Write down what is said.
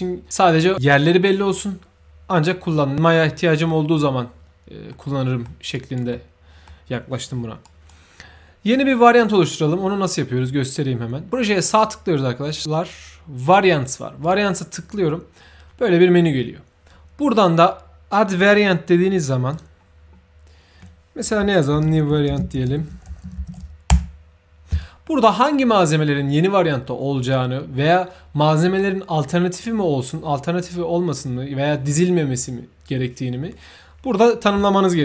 Şimdi sadece yerleri belli olsun. Ancak kullanmaya ihtiyacım olduğu zaman kullanırım şeklinde yaklaştım buna. Yeni bir varyant oluşturalım. Onu nasıl yapıyoruz göstereyim hemen. Projeye sağ tıklıyoruz arkadaşlar. Variants var. Variants'a tıklıyorum. Böyle bir menü geliyor. Buradan da add variant dediğiniz zaman mesela ne yazalım? New variant diyelim. Burada hangi malzemelerin yeni varyantta olacağını veya malzemelerin alternatifi mi olsun, alternatifi olmasın mı veya dizilmemesi mi gerektiğini mi burada tanımlamanız gerekiyor.